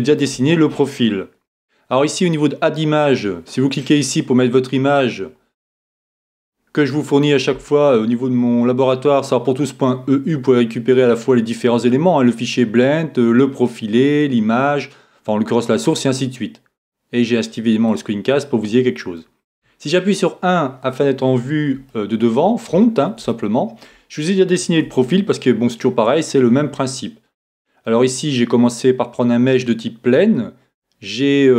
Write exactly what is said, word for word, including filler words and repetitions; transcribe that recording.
déjà dessiné le profil. Alors ici au niveau de Add image, si vous cliquez ici pour mettre votre image que je vous fournis à chaque fois au niveau de mon laboratoire savorpourtous point e u pour récupérer à la fois les différents éléments, hein, le fichier blend, le profilé, l'image, enfin en l'occurrence la source et ainsi de suite. Et j'ai activé évidemment le screencast pour que vous ayez quelque chose. Si j'appuie sur un afin d'être en vue de devant, front hein, tout simplement, je vous ai déjà dessiné le profil parce que bon c'est toujours pareil, c'est le même principe. Alors ici j'ai commencé par prendre un mesh de type plane, j'ai